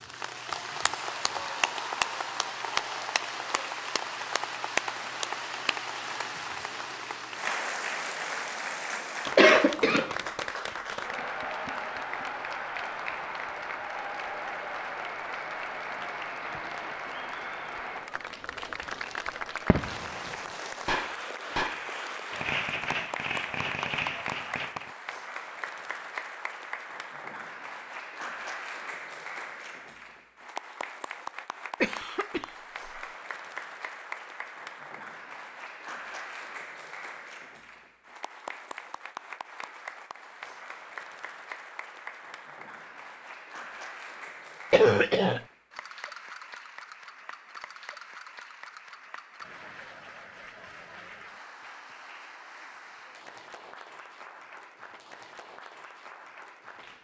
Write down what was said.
(no speech)